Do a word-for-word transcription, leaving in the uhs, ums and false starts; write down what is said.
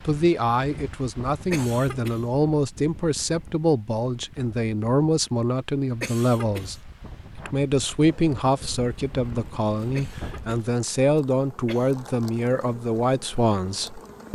To the eye, it was nothing more than an almost imperceptible bulge in the enormous monotony of the levels. It made a sweeping half-circuit of the colony and then sailed on toward the mere of the White Swans.